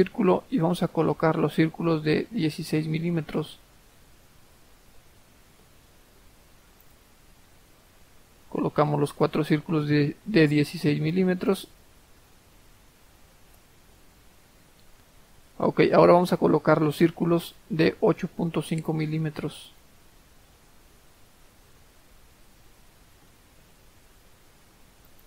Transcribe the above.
círculo y vamos a colocar los círculos de 16 milímetros. Colocamos los 4 círculos de 16 milímetros. Ok, ahora vamos a colocar los círculos de 8.5 milímetros.